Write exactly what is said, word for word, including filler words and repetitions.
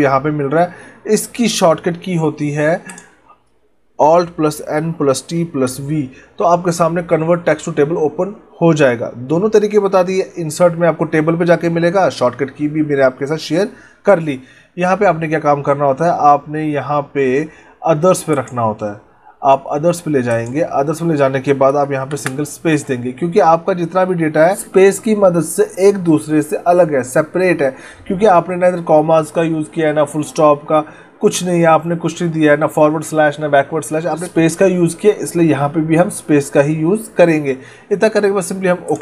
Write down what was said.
यहाँ पे मिल रहा है। इसकी शॉर्टकट की होती है alt plus N plus T plus we, तो आपके सामने convert text to table open हो जाएगा। दोनों तरीके बता दिए। इंसर्ट में आपको टेबल पे जाके मिलेगा, शॉर्टकट की भी मैंने आपके साथ शेयर कर ली। यहाँ पे आपने क्या काम करना होता है, आपने यहाँ पे अदर्स पे रखना होता है। आप अदर्स पे ले जाएंगे, अदर्स पे ले जाने के बाद आप यहाँ पे सिंगल स्पेस देंगे, क्योंकि आपका जितना भी डेटा है स्पेस की मदद से एक दूसरे से अलग है, सेपरेट है, क्योंकि आपने ना इधर कॉमास का यूज़ किया है ना फुल स्टॉप का, कुछ नहीं है, आपने कुछ नहीं दिया है, ना फॉरवर्ड स्लैश ना बैकवर्ड स्लैश, आपने स्पेस का यूज़ किया, इसलिए यहाँ पे भी हम स्पेस का ही यूज़ करेंगे। इतना करने के बाद सिंपली हम